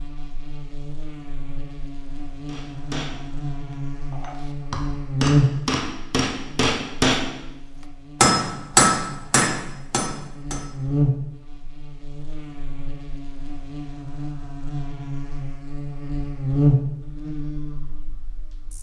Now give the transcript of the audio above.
(no speech)